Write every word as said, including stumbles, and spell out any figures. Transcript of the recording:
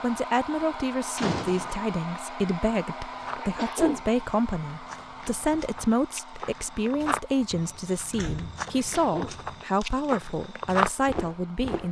When the Admiralty received these tidings, it begged the Hudson's Bay Company to send its most experienced agents to the scene. He saw how powerful a recital would be in